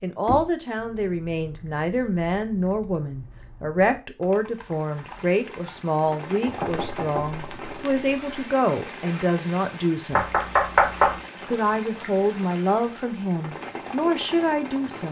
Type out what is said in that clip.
In all the town there remained neither man nor woman, erect or deformed, great or small, weak or strong, who is able to go and does not do so. Could I withhold my love from him, nor should I do so.